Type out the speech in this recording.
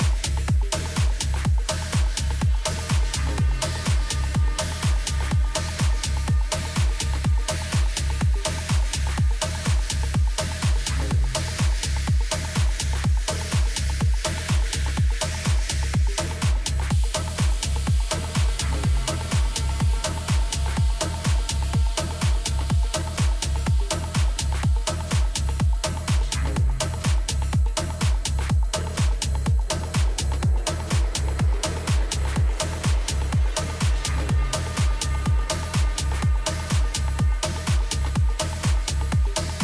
(no speech)